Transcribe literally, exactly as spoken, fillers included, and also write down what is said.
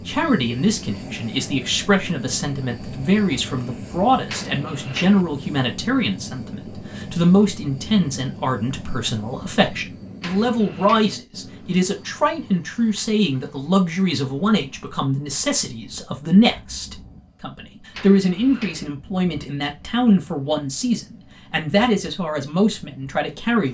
Charity in this connection is the expression of a sentiment that varies from the broadest and most general humanitarian sentiment to the most intense and ardent personal affection. As the level rises, it is a trite and true saying that the luxuries of one age become the necessities of the next. Company. There is an increase in employment in that town for one season, and that is as far as most men try to carry